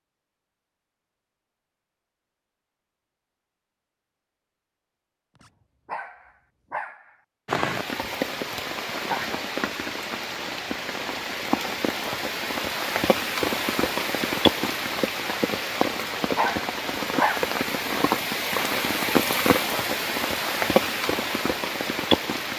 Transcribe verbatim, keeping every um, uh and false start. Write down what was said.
(no speech)